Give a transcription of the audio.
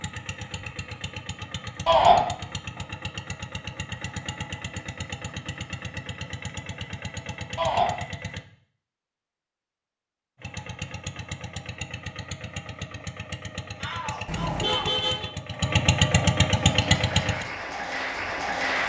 (no speech)